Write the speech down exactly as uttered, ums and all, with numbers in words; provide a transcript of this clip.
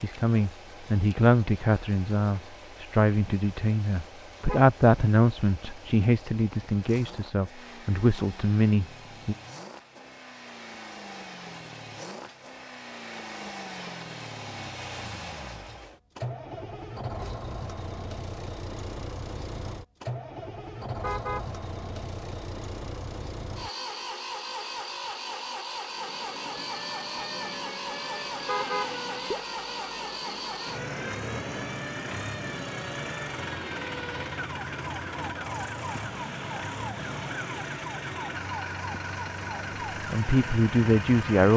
He's coming, and he clung to Catherine's arm, striving to detain her. But at that announcement, she hastily disengaged herself and whistled to Minnie. And people who do their duty are